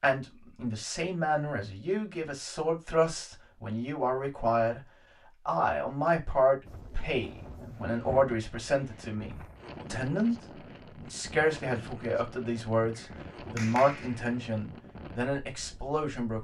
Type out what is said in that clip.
And in the same manner as you give a sword thrust when you are required, I, on my part, pay when an order is presented to me. Attendant? Scarcely had Fouquet uttered these words with a marked intention, then an explosion broke